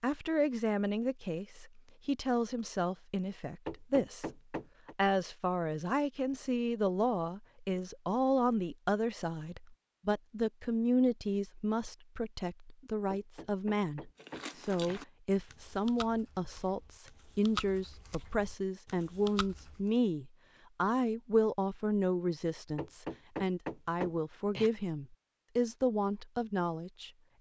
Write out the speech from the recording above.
After examining the case, he tells himself in effect this: as far as I can see, the law is all on the other side, but the communities must protect the rights of man. So if someone assaults, injures, oppresses, and wounds me, I will offer no resistance, and I will forgive him. Is the want of knowledge